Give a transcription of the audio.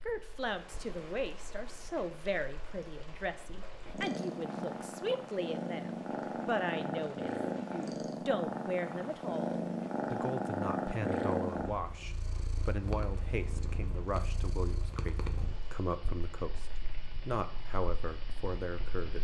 Skirt flouts to the waist are so very pretty and dressy, and you would look sweetly in them. But I notice you don't wear them at all. The gold did not pan the dollar awash, but in wild haste came the rush to Williams Creek, come up from the coast. Not, however, before there occurred a